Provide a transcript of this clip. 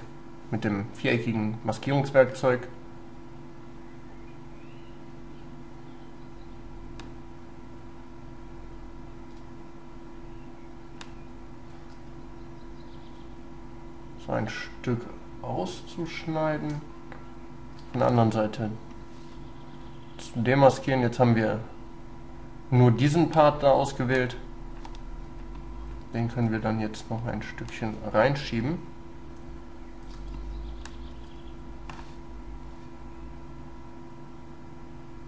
mit dem viereckigen Maskierungswerkzeug. So ein Stück auszuschneiden. Von der anderen Seite zu demaskieren. Jetzt haben wir nur diesen Part da ausgewählt. Den können wir dann jetzt noch ein Stückchen reinschieben.